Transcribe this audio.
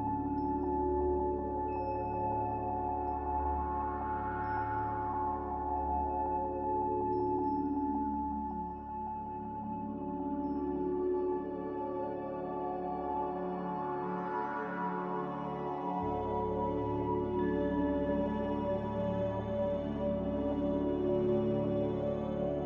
(no speech)